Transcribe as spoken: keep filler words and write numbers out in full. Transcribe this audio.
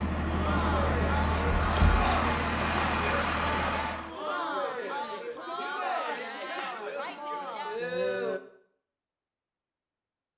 (no speech)